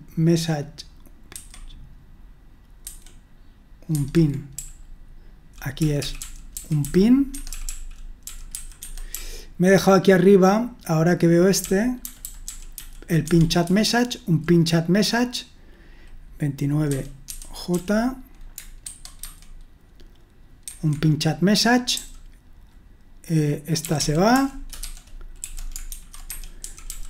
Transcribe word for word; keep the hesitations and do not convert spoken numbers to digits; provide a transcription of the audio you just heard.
message, un pin, aquí es un pin. Me he dejado aquí arriba, ahora que veo este, el pin chat message, un pin chat message, veintinueve J, un pin chat message, eh, esta se va,